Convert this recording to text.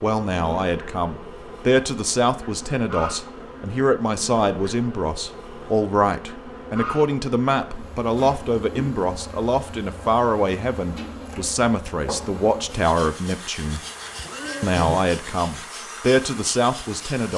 Well now, I had come. There to the south was Tenedos, and here at my side was Imbros. All right, and according to the map, but aloft over Imbros, aloft in a faraway heaven, was Samothrace, the watchtower of Neptune. Now I had come. There to the south was Tenedos.